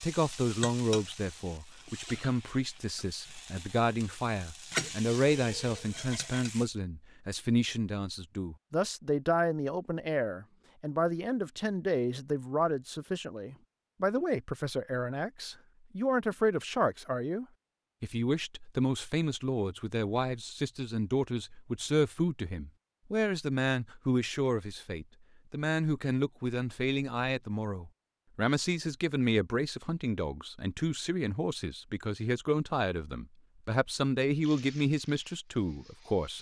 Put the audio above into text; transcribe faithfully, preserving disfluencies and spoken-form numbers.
Take off those long robes, therefore, which become priestesses at the guarding fire, and array thyself in transparent muslin, as Phoenician dancers do. Thus they die in the open air, and by the end of ten days they've rotted sufficiently. By the way, Professor Aronnax, you aren't afraid of sharks, are you? If he wished, the most famous lords with their wives, sisters, and daughters would serve food to him. Where is the man who is sure of his fate, the man who can look with unfailing eye at the morrow? Ramesses has given me a brace of hunting dogs and two Syrian horses because he has grown tired of them. Perhaps some day he will give me his mistress too, of course.